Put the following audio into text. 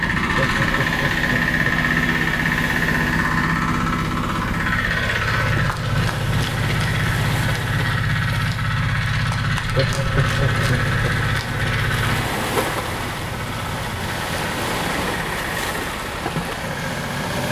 (no speech)